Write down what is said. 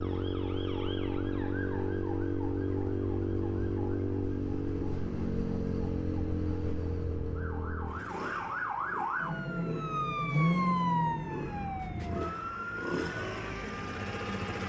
(no speech)